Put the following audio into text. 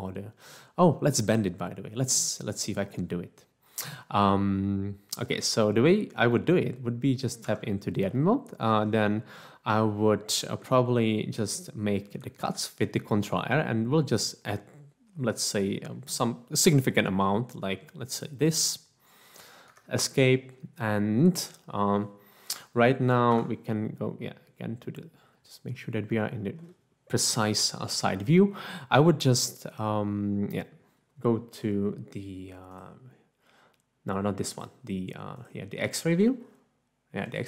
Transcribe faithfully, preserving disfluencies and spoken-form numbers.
order. Oh, let's bend it, by the way. Let's let's see if I can do it. Um, okay, so the way I would do it would be just tap into the admin mode. Uh, then I would uh, probably just make the cuts with the control R, and we'll just add, let's say, um, some significant amount, like let's say this, escape, and um, right now we can go, yeah, again to the, just make sure that we are in the precise uh, side view. I would just, um, yeah, go to the, uh, no, not this one, the, uh, yeah, the X-ray view. Yeah, the